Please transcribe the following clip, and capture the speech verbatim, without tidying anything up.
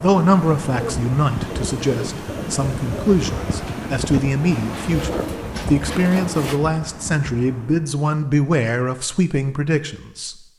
though a number of facts unite to suggest some conclusions as to the immediate future. The experience of the last century bids one beware of sweeping predictions.